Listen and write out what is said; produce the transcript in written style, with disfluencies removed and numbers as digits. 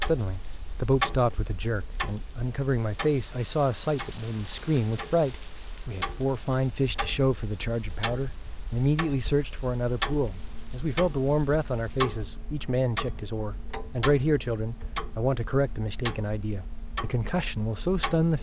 Suddenly, the boat stopped with a jerk, and uncovering my face, I saw a sight that made me scream with fright. We had 4 fine fish to show for the charge of powder, and immediately searched for another pool. As we felt the warm breath on our faces, each man checked his oar. And right here, children, I want to correct a mistaken idea. The concussion will so stun the